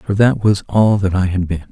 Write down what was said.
for that was all that I had been.